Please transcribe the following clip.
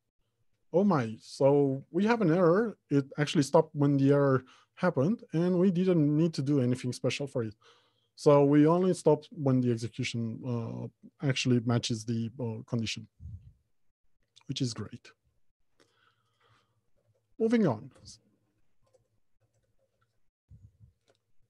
Oh my, so we have an error. It actually stopped when the error happened, and we didn't need to do anything special for it. So we only stopped when the execution actually matches the condition, which is great. Moving on.